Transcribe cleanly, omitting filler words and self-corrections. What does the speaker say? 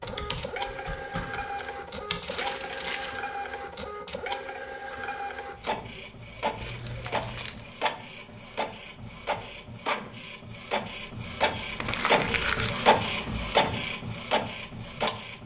(no speech)